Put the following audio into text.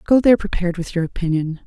Go there prepared with your opinion.